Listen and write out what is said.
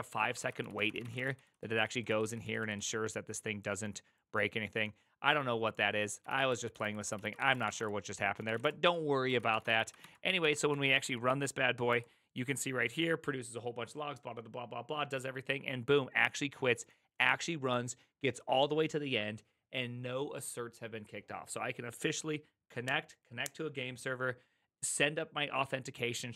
a 5-second wait in here that it actually goes in here and ensures that this thing doesn't break anything. I don't know what that is. I was just playing with something. I'm not sure what just happened there, but don't worry about that. Anyway, so when we actually run this bad boy, you can see right here, produces a whole bunch of logs, blah, blah, blah, blah, blah, does everything, and boom, actually quits, actually runs, gets all the way to the end, and no asserts have been kicked off. So I can officially connect to a game server, send up my authentication,